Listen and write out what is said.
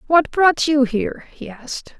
"What brought you here?" he asked.